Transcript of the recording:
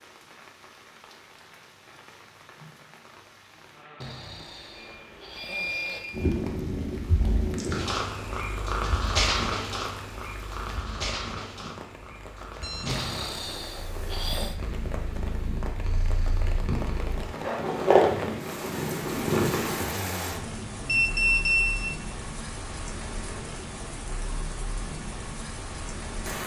(no speech)